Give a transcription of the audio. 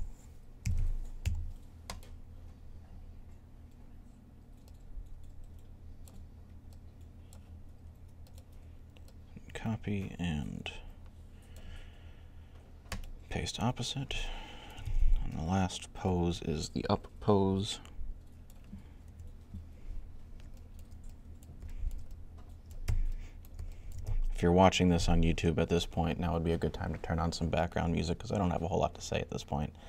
Copy and paste opposite. And the last pose is the up pose. If you're watching this on YouTube at this point, now would be a good time to turn on some background music because I don't have a whole lot to say at this point.